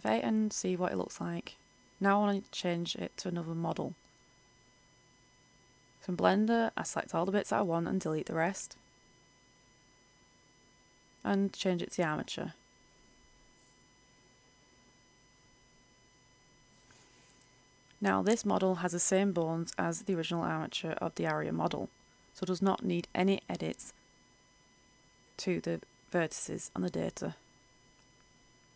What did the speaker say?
Fade and see what it looks like. Now I want to change it to another model. So in Blender, I select all the bits that I want and delete the rest. And change it to the armature. Now this model has the same bones as the original armature of the Aria model, so does not need any edits to the vertices on the data.